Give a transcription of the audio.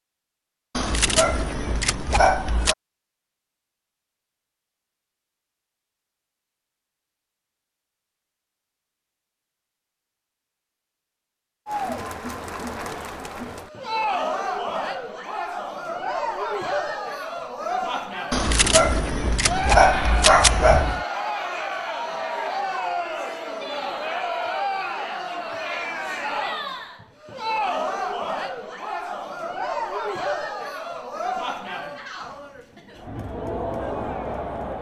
(no speech)